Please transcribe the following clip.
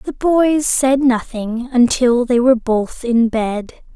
The boys said nothing until they were both in bed.